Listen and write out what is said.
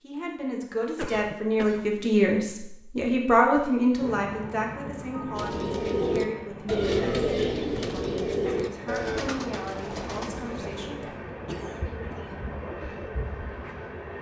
He had been as good as dead for nearly 50 years, yet he brought with him into life exactly the same qualities he had carried with him in his heart and reality to all this conversation.